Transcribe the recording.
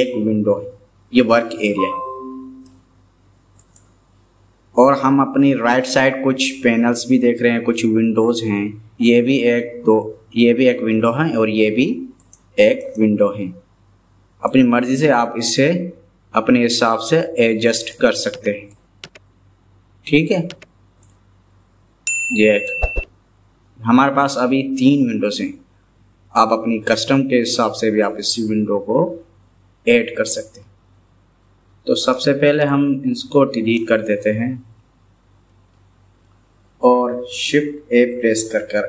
एक विंडो है, ये वर्क एरिया है। और हम अपनी राइट साइड कुछ पैनल्स भी देख रहे हैं, कुछ विंडोज हैं। ये भी एक विंडो है और ये भी एक विंडो है। अपनी मर्जी से आप इससे अपने हिसाब से एडजस्ट कर सकते हैं, ठीक है। ये एक हमारे पास अभी 3 विंडोज हैं। आप अपनी कस्टम के हिसाब से भी आप इस विंडो को ऐड कर सकते हैं। तो सबसे पहले हम इसको डिलीट कर देते हैं और शिफ्ट A प्रेस कर